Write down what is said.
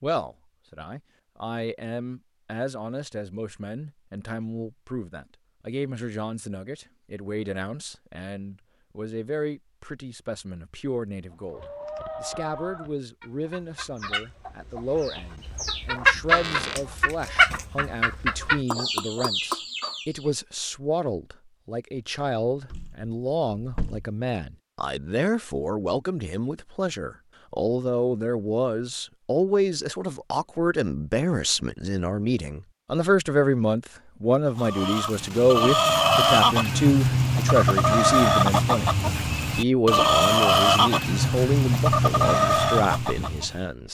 "Well," said I am as honest as most men, and time will prove that. I gave Mr. Johns the nugget. It weighed an ounce, and was a very pretty specimen of pure native gold. The scabbard was riven asunder at the lower end, and shreds of flesh hung out between the rents. It was swaddled like a child, and long like a man. I therefore welcomed him with pleasure, although there was always a sort of awkward embarrassment in our meeting. On the 1st of every month, one of my duties was to go with the captain to the treasury to receive the men's money. He was on his knees, holding the buckle of the strap in his hands.